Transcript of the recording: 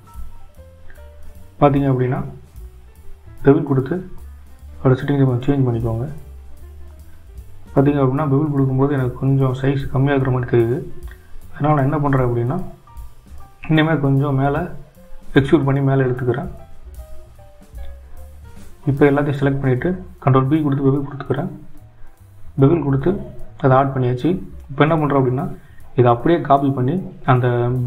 பார்த்தீங்க அப்படின்னா பெவில் கொடுத்து அதோட செட்டிங்ஸை கொஞ்சம் சேஞ்ச் பண்ணிக்கோங்க. பார்த்தீங்க அப்படின்னா பெவில் கொடுக்கும்போது எனக்கு கொஞ்சம் சைஸ் கம்மியாகிற மாதிரி தெரியுது. அதனால் நான் என்ன பண்ணுறேன் அப்படின்னா இனிமேல் கொஞ்சம் மேலே எக்ஸ்ட்ரூட் பண்ணி மேலே எடுத்துக்கிறேன். இப்போ எல்லாத்தையும் செலக்ட் பண்ணிவிட்டு Ctrl B கொடுத்து பெவில் கொடுத்துக்கிறேன். பெவில் கொடுத்து அதை ஆட் பண்ணியாச்சு. இப்போ என்ன பண்ணுறோம் அப்படின்னா இதை அப்படியே காப்பி பண்ணி அந்த